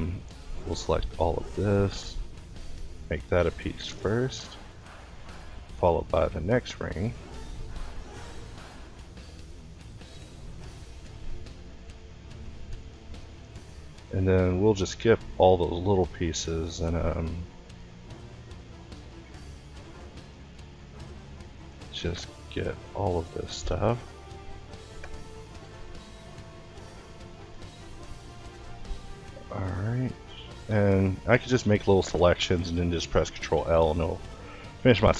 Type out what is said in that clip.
We'll select all of this, make that a piece first, followed by the next ring. And then we'll just skip all those little pieces and just get all of this stuff. Alright, and I could just make little selections and then just press Ctrl L and it'll finish my